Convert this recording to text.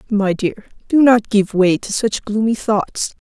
My dear, do not give way to such gloomy thoughts.